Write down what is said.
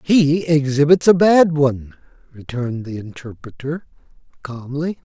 "He exhibits a bad one," returned the interpreter calmly.